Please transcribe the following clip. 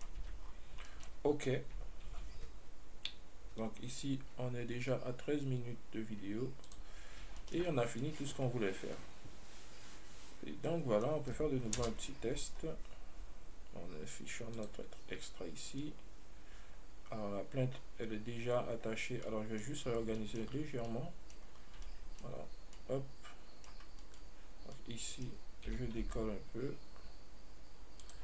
Ok. Donc ici, on est déjà à 13 minutes de vidéo. Et on a fini tout ce qu'on voulait faire. Et donc voilà, on peut faire de nouveau un petit test. On affiche notre extrait ici. Alors la plainte, elle est déjà attachée. Alors je vais juste réorganiser légèrement. Voilà. Hop. Donc, ici, je décolle un peu.